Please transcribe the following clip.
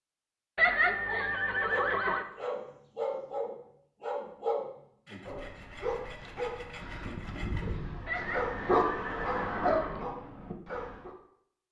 (no speech)